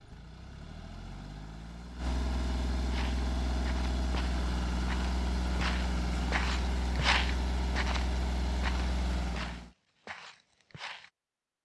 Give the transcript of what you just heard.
(no speech)